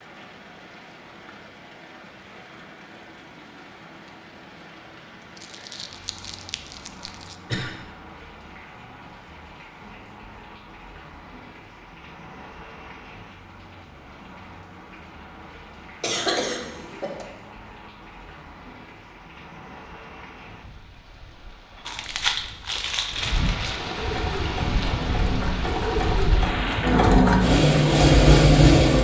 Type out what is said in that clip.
(no speech)